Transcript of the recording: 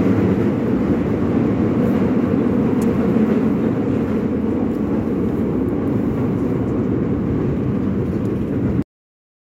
(no speech)